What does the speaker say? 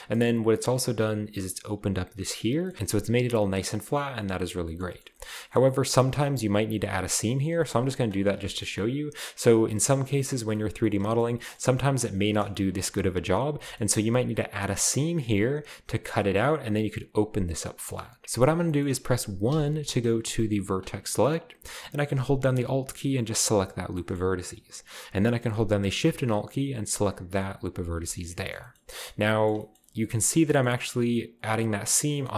And then what it's also done is it's opened up this here, and so it's made it all nice and flat, and that is really great. However, sometimes you might need to add a seam here, so I'm just going to do that just to show you. So in some cases when you're 3D modeling, sometimes it may not do this good of a job, and so you might need to add a seam here to cut it out, and then you could open this up flat. So what I'm going to do is press 1 to go to the vertex select, and I can hold down the Alt key and just select that loop of vertices. And then I can hold down the Shift and Alt key and select that loop of vertices there. Now, you can see that I'm actually adding that seam